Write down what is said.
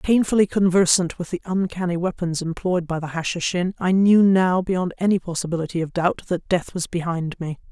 Painfully conversant with the uncanny weapons employed by the Hashashin, I knew now beyond any possibility of doubt that death was behind me.